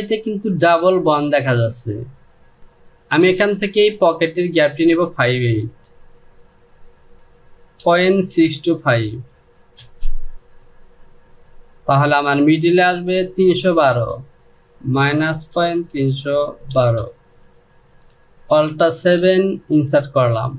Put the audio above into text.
এটা কিন্তু double bond দেখা যাচ্ছে। আমি এখান থেকে এই পকেটের গ্যাপটি নেব 0.625, তাহলে আমার মিডিলে আসবে 312 -0.312 অল্টা 7 ইনসার্ট করলাম।